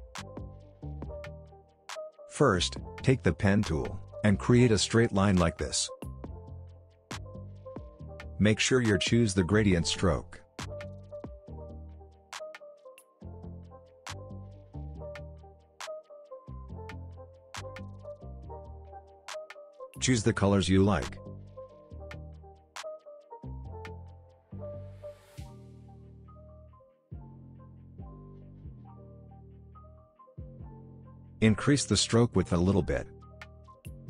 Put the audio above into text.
First, take the pen tool, and create a straight line like this. Make sure you choose the gradient stroke. Choose the colors you like. Increase the stroke width a little bit.